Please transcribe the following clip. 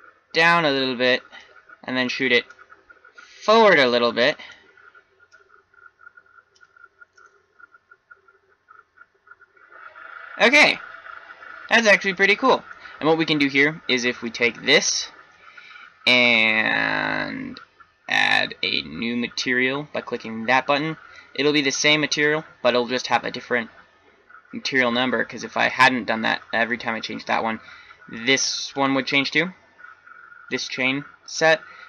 down a little bit, and then shoot it forward a little bit. Okay, that's actually pretty cool. And what we can do here is if we take this and add a new material by clicking that button, it'll be the same material, but it'll just have a different material number, because if I hadn't done that, every time I changed that one, this one would change too. This chain set